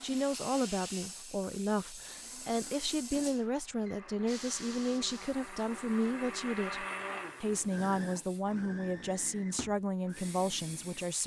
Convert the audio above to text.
She knows all about me, or enough, and if she'd been in the restaurant at dinner this evening, she could have done for me what you did. Hastening on was the one whom we have just seen struggling in convulsions, which are